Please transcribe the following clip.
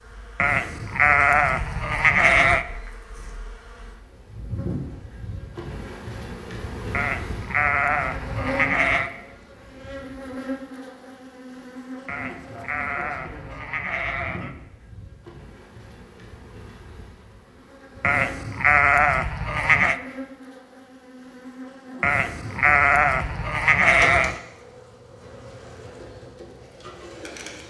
(no speech)